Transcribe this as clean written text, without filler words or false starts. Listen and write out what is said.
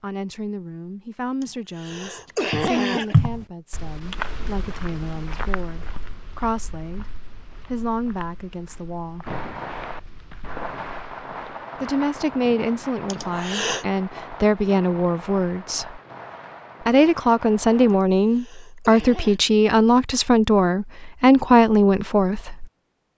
On entering the room, he found Mr. Jones sitting on the camp bedstead, like a tailor on his board, cross-legged, his long back against the wall. The domestic made insolent reply, and there began a war of words. At 8 o'clock on Sunday morning, Arthur Peachey unlocked his front door and quietly went forth.